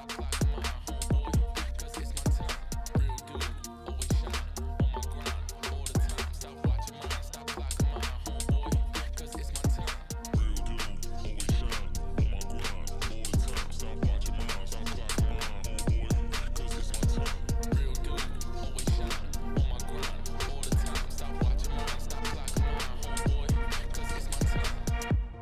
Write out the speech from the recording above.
(no speech)